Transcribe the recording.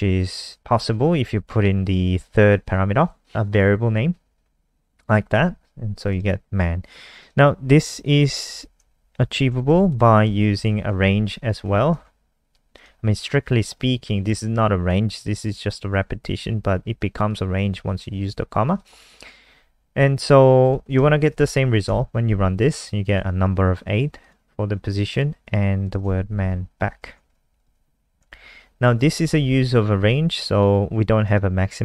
is possible if you put in the third parameter, a variable name, like that, and so you get man. Now this is achievable by using a range as well. I mean, strictly speaking, this is not a range, this is just a repetition, but it becomes a range once you use the comma. And so you want to get the same result when you run this. You get a number of 8 for the position and the word man back. Now this is a use of a range, so we don't have a maximum